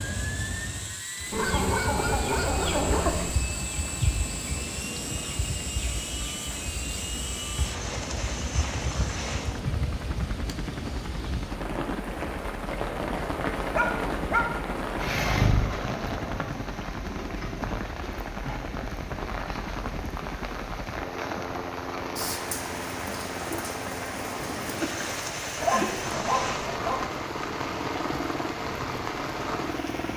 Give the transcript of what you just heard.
(no speech)